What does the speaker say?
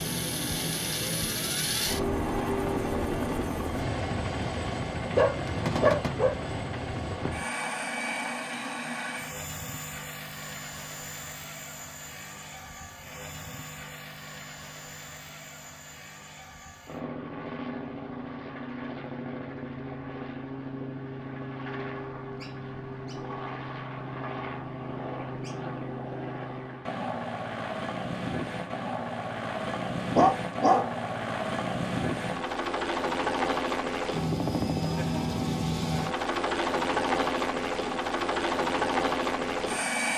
(no speech)